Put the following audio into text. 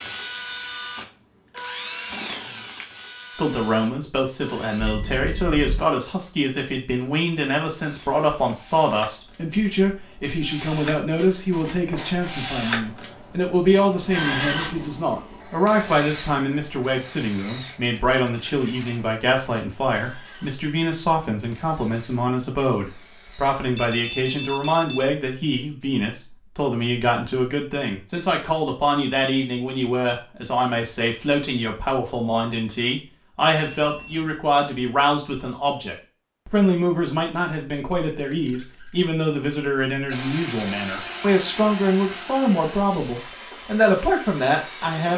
But the Romans, both civil and military, till he has got as husky as if he'd been weaned and ever since brought up on sawdust. In future, if he should come without notice, he will take his chance of finding you, and it will be all the same to him if he does not. Arrived by this time in Mr. Wegg's sitting room, made bright on the chilly evening by gaslight and fire, Mr. Venus softens and compliments him on his abode, profiting by the occasion to remind Wegg that he, Venus, told him he had gotten to a good thing. Since I called upon you that evening when you were, as I may say, floating your powerful mind in tea, I have felt that you required to be roused with an object. Friendly movers might not have been quite at their ease, even though the visitor had entered in the usual manner. Way is stronger and looks far more probable. And that apart from that, I have